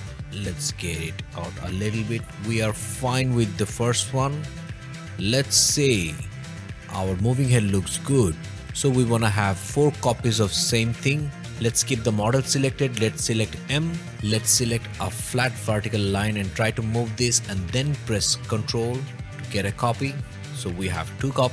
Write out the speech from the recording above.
Let's get it out a little bit. We are fine with the first one. Let's say our moving head looks good, so we want to have 4 copies of same thing. Let's keep the model selected. Let's select M. Let's select a flat vertical line and try to move this, and then press Ctrl to get a copy. So we have 2 copies.